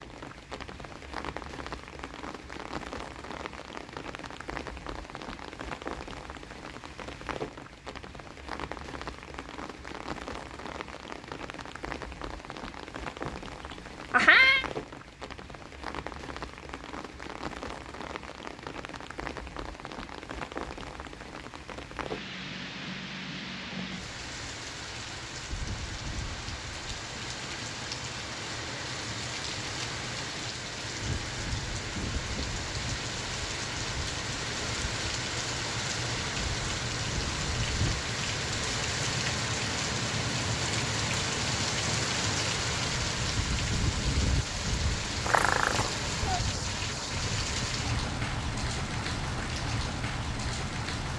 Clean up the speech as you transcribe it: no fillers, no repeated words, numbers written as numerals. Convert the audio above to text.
(no speech)